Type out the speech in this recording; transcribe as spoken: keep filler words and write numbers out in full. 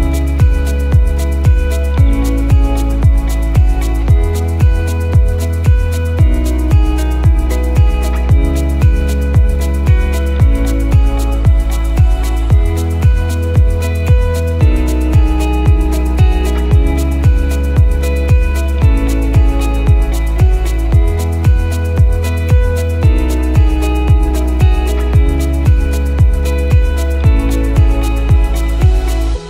(no speech)